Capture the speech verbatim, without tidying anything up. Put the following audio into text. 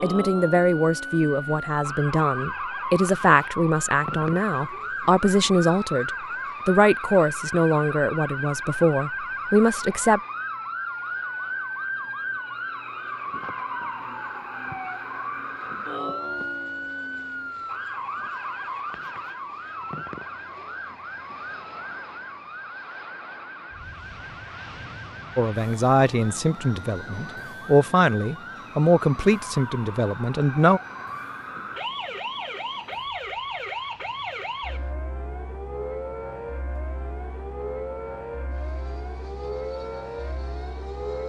Admitting the very worst view of what has been done, it is a fact we must act on now. Our position is altered. The right course is no longer what it was before. We must accept or of anxiety and symptom development, or finally, a more complete symptom development and no